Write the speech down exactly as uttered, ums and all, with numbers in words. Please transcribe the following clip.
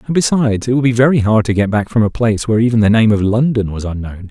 And besides, it would be very hard to get back from a place where even the name of London was unknown.